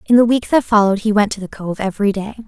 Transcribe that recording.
In the week that followed, he went to the cove every day.